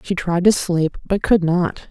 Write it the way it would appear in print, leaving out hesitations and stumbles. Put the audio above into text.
She tried to sleep, but could not.